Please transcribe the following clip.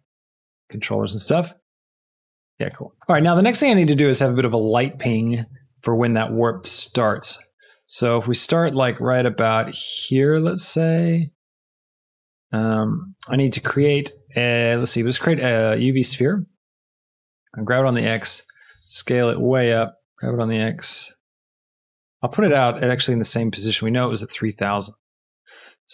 controllers and stuff. Yeah, cool. All right, now the next thing I need to do is have a bit of a light ping for when that warp starts. So if we start like right about here, let's say, I need to create a, let's see, let's create a UV sphere. I'll grab it on the X, scale it way up, grab it on the X. I'll put it out actually in the same position. We know it was at 3000.